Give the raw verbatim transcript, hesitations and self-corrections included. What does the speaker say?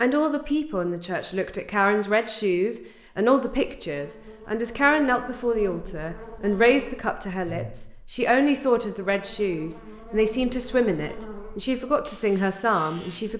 And all the people in the church looked at Karen's red shoes and all the pictures, and as Karen knelt before the altar and raised the cup to her lips, she only thought of the red shoes, and they seemed to swim in it, and she forgot to sing her psalm, and she forgot